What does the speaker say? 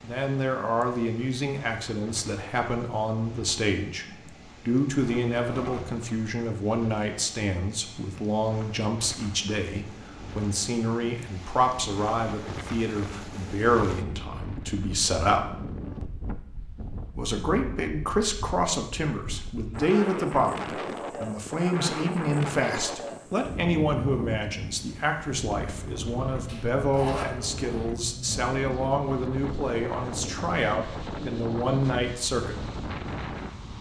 Then there are the amusing accidents that happen on the stage. Due to the inevitable confusion of one-night stands with long jumps each day, when scenery and props arrive at the theater barely in time to be set up. It was a great big crisscross of timbers, with Dave at the bottom, and the flames eating in fast. Let anyone who imagines the actor's life is one of Bevo and Skittles sally along with a new play on its tryout in the one-night circuit.